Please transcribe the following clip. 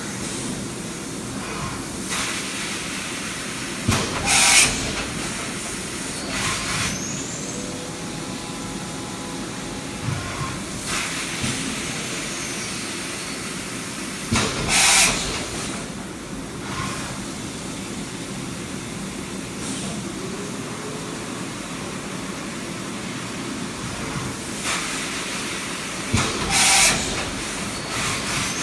(no speech)